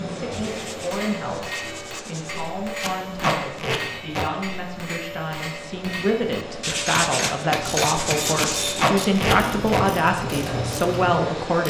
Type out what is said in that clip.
Or in health, in calm or in tempest, the young Messengerstein seemed riveted to the saddle of that colossal horse, whose intractable audacity so well accorded